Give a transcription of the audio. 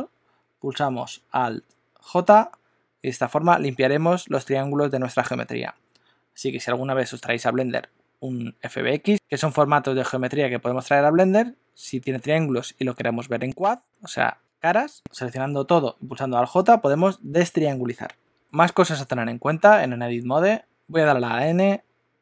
pulsamos Alt J y de esta forma limpiaremos los triángulos de nuestra geometría. Así que si alguna vez os traéis a Blender un FBX, que son formatos de geometría que podemos traer a Blender, si tiene triángulos y lo queremos ver en quad, o sea, caras, seleccionando todo y pulsando Alt J podemos destriangulizar. Más cosas a tener en cuenta en Edit Mode. Voy a dar a la N,